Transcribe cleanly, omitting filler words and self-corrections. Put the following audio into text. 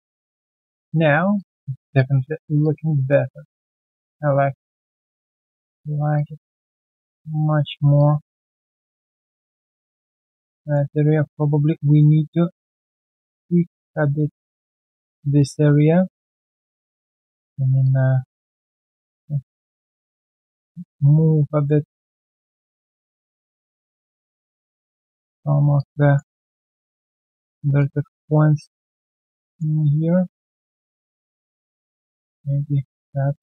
Now, it's definitely looking better. I like it much more. That area, probably we need to tweak a bit this area. I mean, move a bit some of the vertex points in here. Maybe that